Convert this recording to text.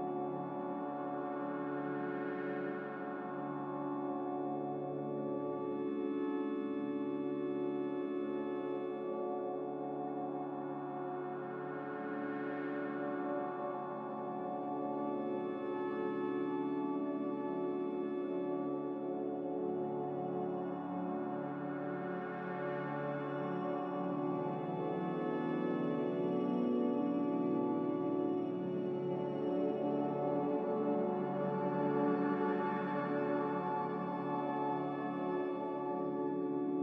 (no speech)